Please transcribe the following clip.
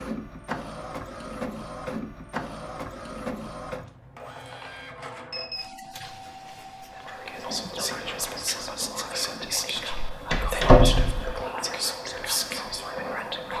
They